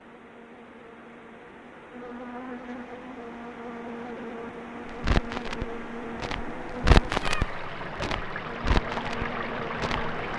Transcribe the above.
(no speech)